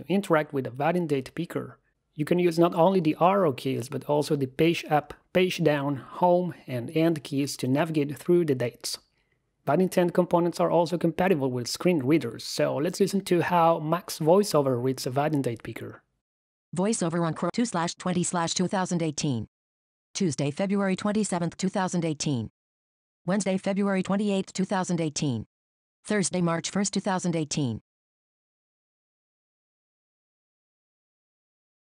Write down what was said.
To interact with the Vaadin data picker, you can use not only the arrow keys, but also the page up, page down, home, and end keys to navigate through the dates. Vaadin 10 components are also compatible with screen readers, so let's listen to how Max VoiceOver reads a Vaadin date picker. VoiceOver on Chrome 2/20/2018. Tuesday, February 27, 2018. Wednesday, February 28, 2018. Thursday, March 1, 2018.